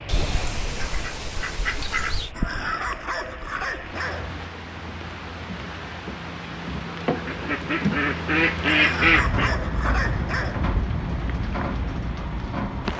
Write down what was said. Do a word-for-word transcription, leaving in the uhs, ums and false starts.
(no speech)